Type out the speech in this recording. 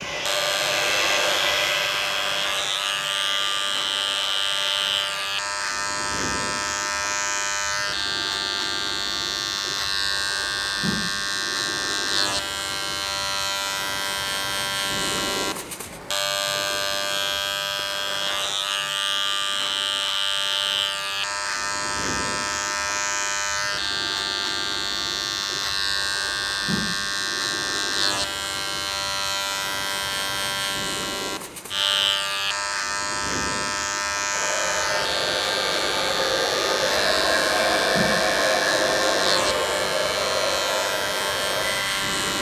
(no speech)